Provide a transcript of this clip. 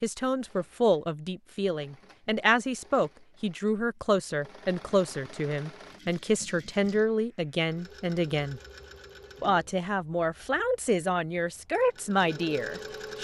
His tones were full of deep feeling, and as he spoke, he drew her closer and closer to him and kissed her tenderly again and again. "Ought to have more flounces on your skirts, my dear,"